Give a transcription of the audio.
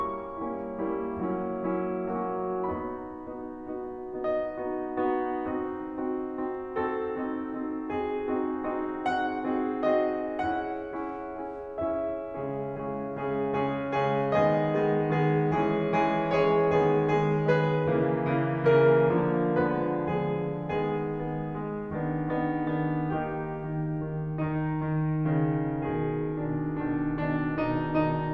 (no speech)